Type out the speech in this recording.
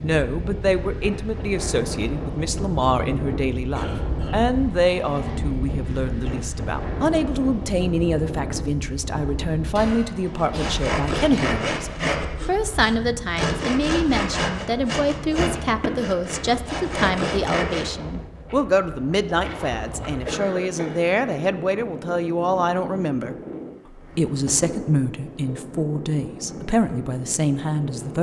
No, but they were intimately associated with Miss Lamar in her daily life, and they are the two we have learned the least about. Unable to obtain any other facts of interest, I returned finally to the apartment shared by Kennedy and Rosa. For a sign of the times, it may be mentioned that a boy threw his cap at the host just at the time of the elevation. We'll go to the midnight fads, and if Shirley isn't there, the head waiter will tell you all I don't remember. It was a second murder in 4 days, apparently by the same hand as the first.